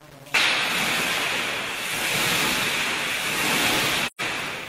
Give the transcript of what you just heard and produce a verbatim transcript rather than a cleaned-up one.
(no speech)